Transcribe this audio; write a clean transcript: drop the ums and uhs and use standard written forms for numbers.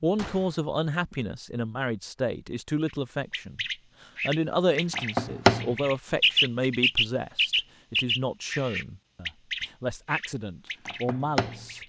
One cause of unhappiness in a married state is too little affection, and in other instances, although affection may be possessed, it is not shown, lest accident or malice